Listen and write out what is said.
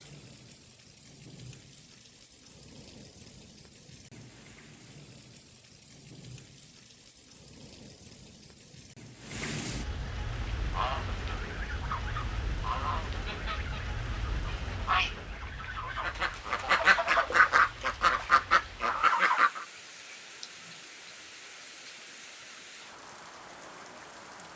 (no speech)